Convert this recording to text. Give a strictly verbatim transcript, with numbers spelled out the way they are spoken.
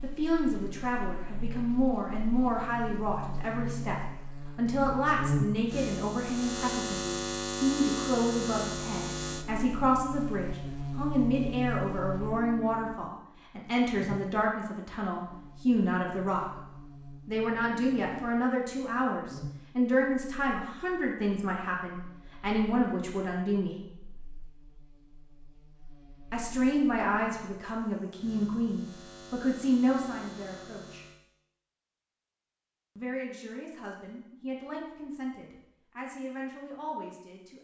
The feelings of the traveler have become more and more highly wrought at every step, until at last the naked and overhanging precipices seem to close above his head as he crosses a bridge hung in mid-air over a roaring waterfall and enters on the darkness of a tunnel hewn out of the rock. They were not due yet for another two hours, and during this time a hundred things might happen, any one of which would undo me. I strained my eyes for the coming of the king and queen, but could see no sign of their approach. The very luxurious husband, he at length consented, as he eventually always did, to